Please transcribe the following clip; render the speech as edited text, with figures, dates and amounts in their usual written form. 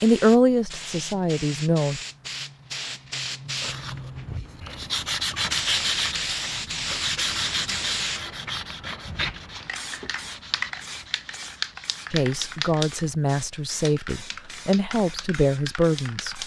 in the earliest societies known. Case guards his master's safety and helps to bear his burdens.